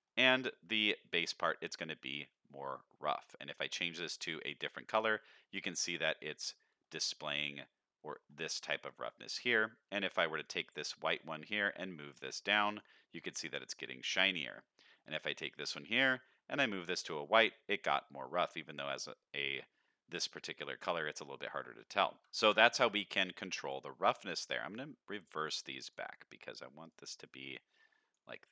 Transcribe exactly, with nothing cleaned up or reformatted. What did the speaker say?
And the base part, it's going to be more rough. And if I change this to a different color, you can see that it's displaying or this type of roughness here. And if I were to take this white one here and move this down, you could see that it's getting shinier. And if I take this one here and I move this to a white, it got more rough, even though as a, a this particular color, it's a little bit harder to tell. So that's how we can control the roughness there. I'm going to reverse these back because I want this to be like